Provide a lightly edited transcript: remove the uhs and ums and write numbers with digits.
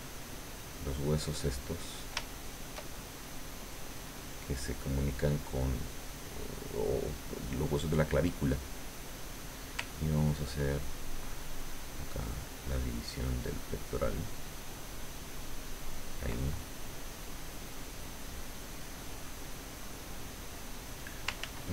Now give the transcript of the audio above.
los huesos estos que se comunican con los huesos de la clavícula, y vamos a hacer acá la división del pectoral, ahí.